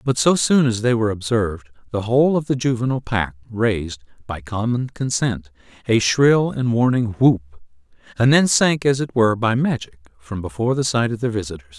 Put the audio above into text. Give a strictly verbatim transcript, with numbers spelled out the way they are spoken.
But so soon as they were observed, the whole of the juvenile pack raised, by common consent, a shrill and warning whoop, and then sank as it were by magic from before the sight of their visitors.